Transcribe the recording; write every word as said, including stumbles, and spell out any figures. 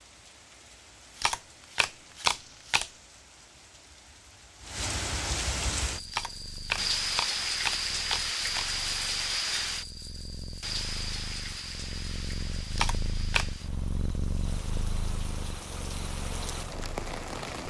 (no speech)